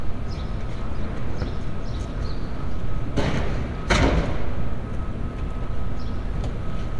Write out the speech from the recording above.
(no speech)